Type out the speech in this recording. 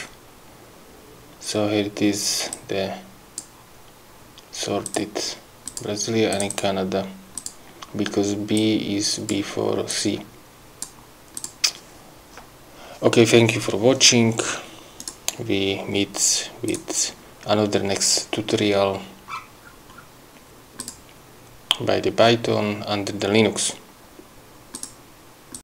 So here it is, the sorted Brazil and Canada, because B is before C. Okay, thank you for watching. We meet with another next tutorial by the Python under the Linux.